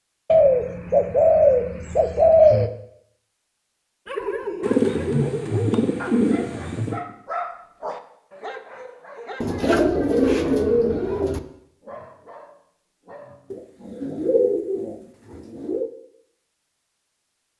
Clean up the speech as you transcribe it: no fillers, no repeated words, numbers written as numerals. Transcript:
(no speech)